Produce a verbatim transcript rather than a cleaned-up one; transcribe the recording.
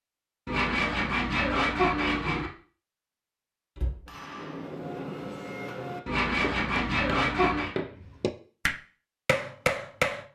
(no speech)